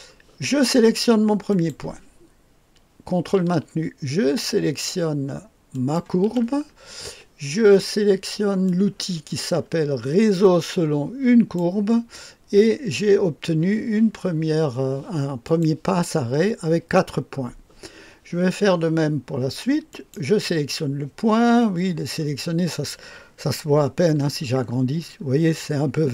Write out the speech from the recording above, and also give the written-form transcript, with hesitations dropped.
Je sélectionne mon premier point. Contrôle maintenu, je sélectionne ma courbe. Je sélectionne l'outil qui s'appelle réseau selon une courbe et j'ai obtenu un premier passe-arrêt avec 4 points. Je vais faire de même pour la suite. Je sélectionne le point. Oui, il est sélectionné, ça se voit à peine hein, si j'agrandis. Vous voyez, c'est un peu